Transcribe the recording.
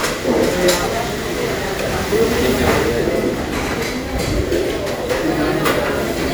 (no speech)